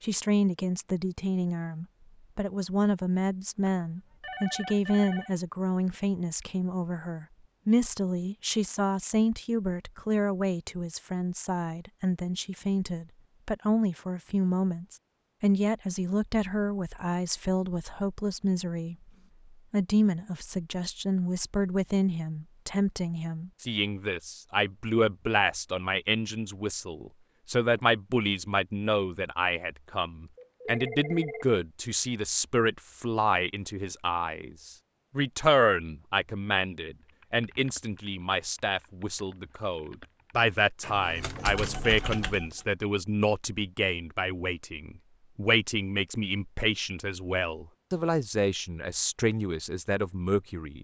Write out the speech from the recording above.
She strained against the detaining arm, but it was one of Ahmed's men, and she gave in as a growing faintness came over her. Mistily she saw Saint Hubert clear a way to his friend's side, and then she fainted, but only for a few moments. And yet as he looked at her with eyes filled with hopeless misery, a demon of suggestion whispered within him, tempting him. Seeing this, I blew a blast on my engine's whistle, so that my bullies might know that I had come, and it did me good to see the spirit fly into his eyes. Return, I commanded, and instantly my staff whistled the code. By that time, I was fair convinced that there was naught to be gained by waiting. Waiting makes me impatient as well. Civilization as strenuous as that of Mercury